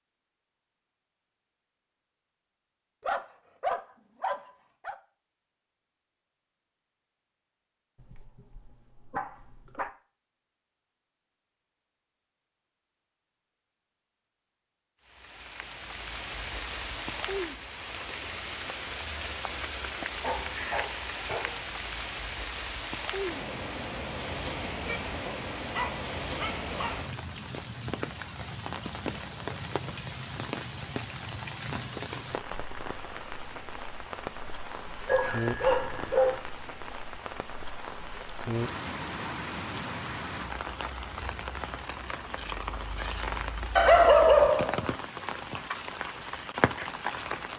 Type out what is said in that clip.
(no speech)